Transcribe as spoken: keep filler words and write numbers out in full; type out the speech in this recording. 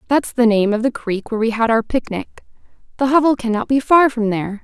That's the name of the creek where we had our picnic. The hovel cannot be far from there.